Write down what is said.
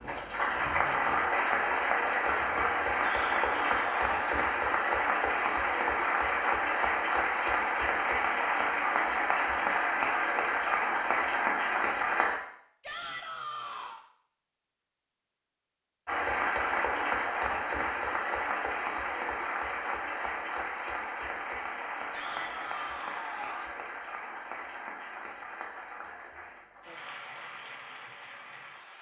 (no speech)